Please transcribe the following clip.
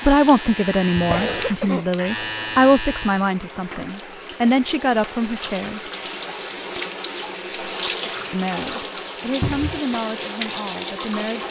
"But I won't think of it any more," continued Lily. "I will fix my mind to something." And then she got up from her chair. Marriage. It had come to the knowledge of them all that the marriage